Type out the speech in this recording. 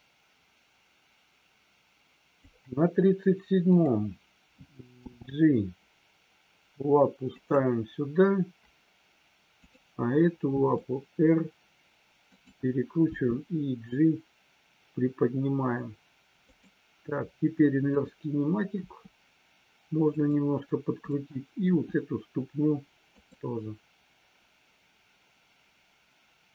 На 37-м G лапу ставим сюда, а эту лапу R перекручиваем и G приподнимаем. Так, теперь инверс кинематик можно немножко подкрутить, и вот эту ступню тоже.